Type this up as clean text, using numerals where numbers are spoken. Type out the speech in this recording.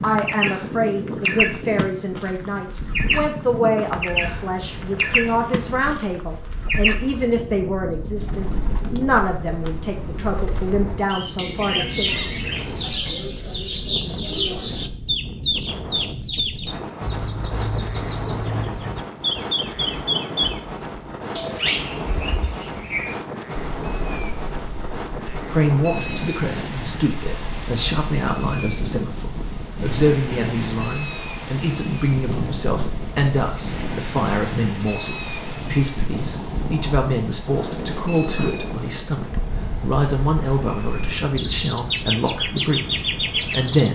I am afraid the good fairies and brave knights went the way of all flesh with King Arthur's Round Table, and even if they were in existence, none of them would take the trouble to limp down so far to save me. Crane walked to the crest and stood there, as sharply outlined as the semaphore, observing the enemy's lines, and instantly bringing upon himself and us the fire of many mortars. Piece by piece, each of our men was forced to crawl to it on his stomach, rise on one elbow in order to shove in the shell and lock the breech, and then,